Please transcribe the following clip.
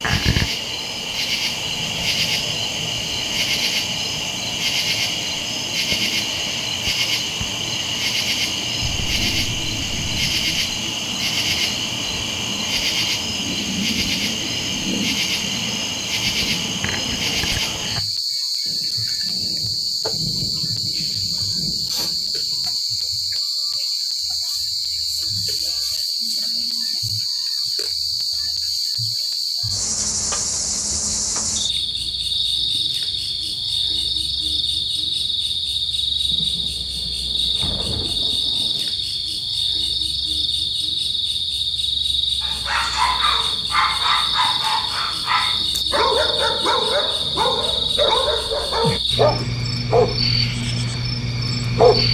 (no speech)